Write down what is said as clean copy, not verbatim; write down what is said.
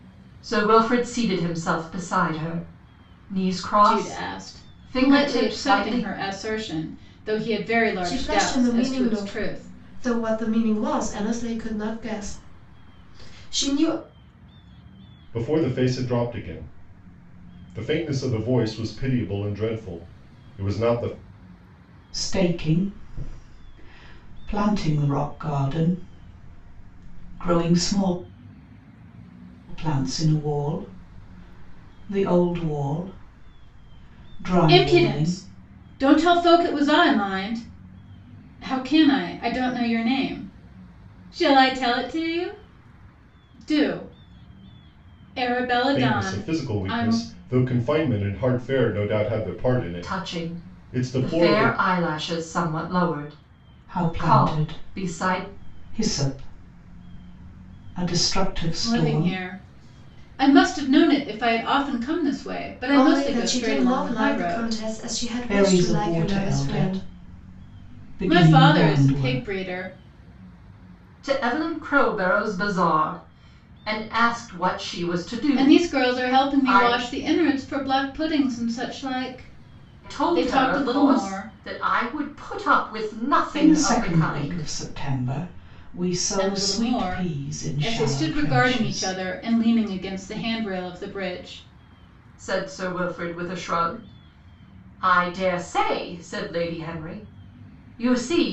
Sir Wilfrid seated himself beside her, knees crossed, Jude asked, politely accepting her assertion, though he had very large doubts as to its truth. Though what the meaning was, Annesley could not guess. She knew. Before the face had dropped again. The faintness of the voice was pitiable and dreadful. It was not the staking, planting the rock garden, growing small plants in a wall, the old wall, dry impudence! Warning. Don't tell folk it was I, mind. How can I? I don't know your name. Shall I tell it to you? Do. Arabella Dawn. A physical weakness, though confinement and hard fare no doubt had their part in it. Touching. It's deplorable. The fair eyelashes somewhat lowered. How planted. Calm, beside hyssop. A destructive storm. Living here. I must have known it if I had often come this way, but I mostly go straight along the high road. The Countess as she had wished to like her nervous friend. My father is a pig breeder. To Evelyn Crowborough's bazaar, and asked what she was to do. And these girls are helping me wash the innards for black puddings and such like. They talked a little more. That I would put up with nothing of the kind. In the second week of September, we sowed sweet peas in shallow trenches. As they stood regarding each other and leaning against the handrail of the bridge, said Sir Wilfrid with a shrug. I dare say, said Lady Henry. You see,